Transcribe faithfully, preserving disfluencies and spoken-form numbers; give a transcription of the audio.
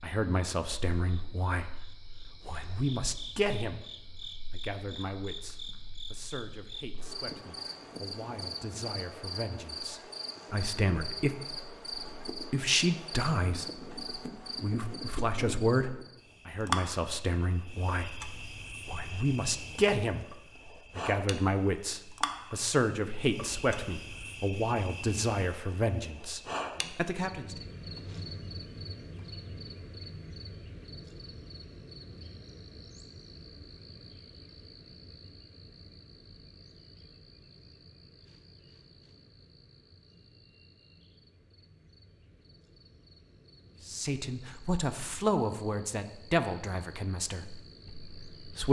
I heard myself stammering, "Why? Why, we must get him!" I gathered my wits. A surge of hate swept me, a wild desire for vengeance. I stammered, If... if she dies, will you flash us word?" I heard myself stammering, "Why? Why, we must get him!" I gathered my wits. A surge of hate swept me, a wild desire for vengeance. At the captain's table. Satan, what a flow of words that devil driver can muster.